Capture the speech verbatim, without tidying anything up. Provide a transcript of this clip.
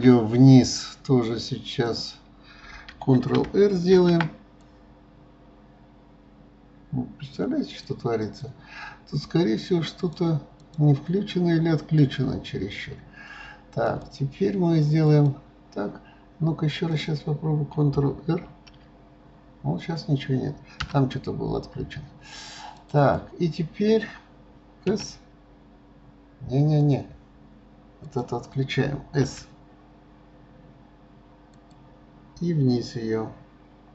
Вниз тоже сейчас контрол-эр сделаем. Представляете, что творится? Тут, скорее всего, что-то не включено или отключено чересчур. Так, теперь мы сделаем так. Ну-ка, еще раз сейчас попробую контрол-эр. Вот сейчас ничего нет. Там что-то было отключено. Так, и теперь... S. Не-не-не. Вот это отключаем. S. И вниз ее.